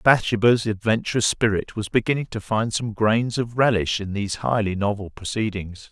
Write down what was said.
Bathsheba's adventurous spirit was beginning to find some grains of relish in these highly novel proceedings.